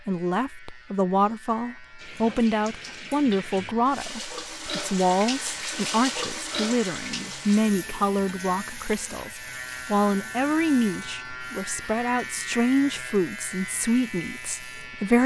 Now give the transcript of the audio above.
and left of the waterfall opened out a wonderful grotto, its walls and arches glittering with many-colored rock crystals, while in every niche were spread out strange fruits and sweetmeats, the very